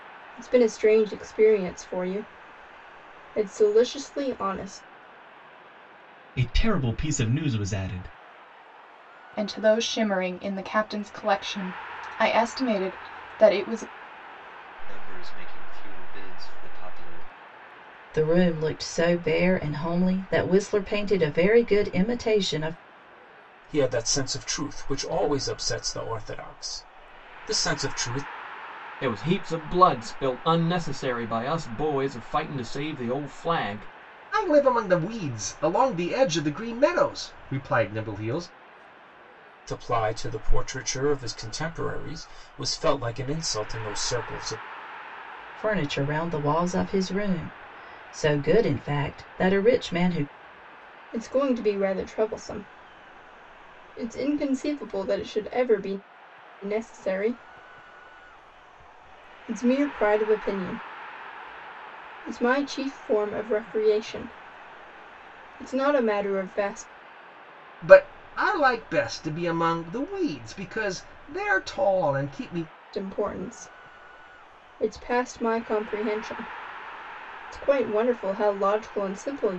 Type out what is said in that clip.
It's been a strange experience for you. It's deliciously honest. A terrible piece of news was added. And to those shimmering in the captain's collection, I estimated that it was numbers making fewer bids for the popular. The room looked so bare and homely that Whistler painted a very good imitation of. He had that sense of truth which always upsets the orthodox. The sense of truth. There was heaps of blood spilt unnecessary by us boys of fighting to save the old flag. I live among the weeds, along the edge of the green meadows, replied Nimbleheels. To apply to the portraiture of his contemporaries was felt like an insult in those circles. Furniture round the walls of his room, so good, in fact, that a rich man who... It's going to be rather troublesome. It's inconceivable that it should ever be necessary. It's mere pride of opinion. It's my chief form of recreation. It's not a matter of vast... But I like best to be among the weeds because they're tall and keep me... importance. It's past my comprehension. It's quite wonderful how logical and simple